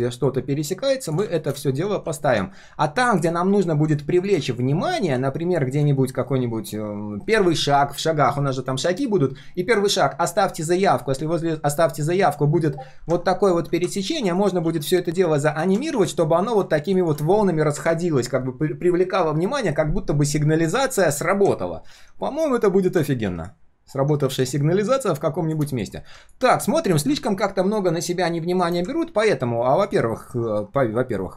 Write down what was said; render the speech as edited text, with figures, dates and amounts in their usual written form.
что-то пересекается, мы это все дело поставим. А там, где нам нужно будет привлечь внимание, например, где-нибудь какой-нибудь первый шаг, в шагах, у нас же там шаги будут, и первый шаг, оставьте заявку, если возле оставьте заявку будет вот такое вот пересечение, можно будет все это дело заанимировать, чтобы оно вот такими вот волнами расходилось, как бы привлекало внимание, как будто бы сигнализация сработала. По-моему, это будет офигенно. Сработавшая сигнализация в каком-нибудь месте. Так, смотрим, слишком как-то много на себя они внимания берут, поэтому, во-первых,